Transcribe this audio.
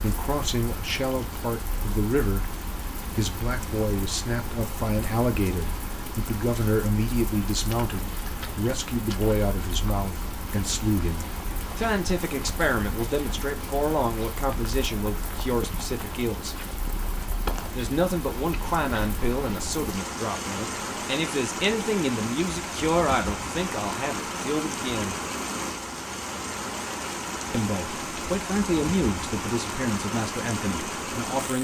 When crossing a shallow part of the river, his black boy was snapped up by an alligator, and the governor immediately dismounted, rescued the boy out of his mouth, and slew him. Scientific experiment will demonstrate before long what composition will cure specific ills. There's nothing but one quinine pill and a sodamine drop in it, and if there's anything in the music cure, I don't think I'll have it killed again. Quite frankly amused at the disappearance of Master Anthony, and offering